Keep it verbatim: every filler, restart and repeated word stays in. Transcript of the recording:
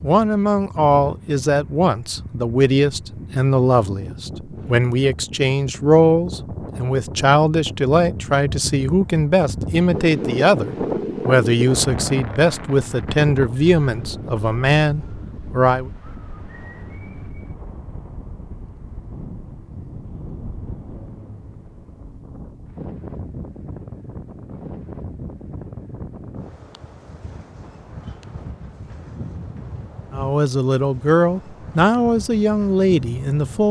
One among all is at once the wittiest and the loveliest. When we exchange roles, and with childish delight try to see who can best imitate the other, whether you succeed best with the tender vehemence of a man, or I... Now as a little girl, now as a young lady in the full